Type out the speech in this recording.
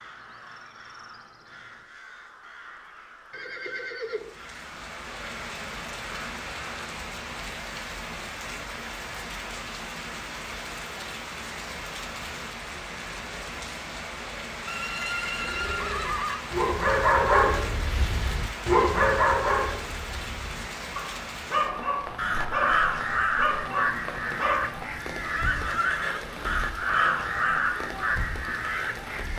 (no speech)